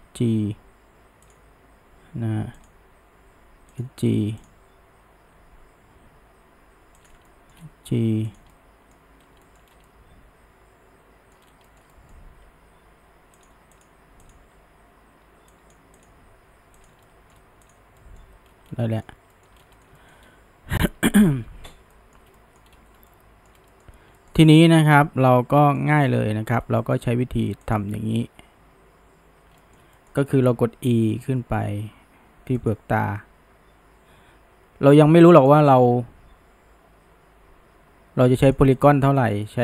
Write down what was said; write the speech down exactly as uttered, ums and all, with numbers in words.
G. Nah, G. G. Đây nè.ทีนี้นะครับเราก็ง่ายเลยนะครับเราก็ใช้วิธีทำอย่างนี้ก็คือเรากด E ขึ้นไปที่เปลือกตาเรายังไม่รู้หรอกว่าเราเราจะใช้โพลีกอนเท่าไหร่ใช้